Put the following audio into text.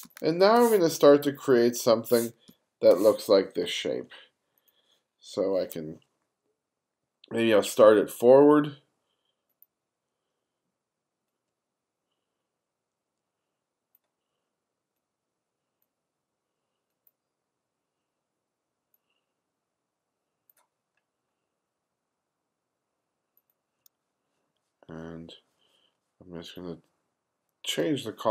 And now I'm going to start to create something that looks like this shape. So I can, maybe I'll start it forward. And I'm just going to change the color.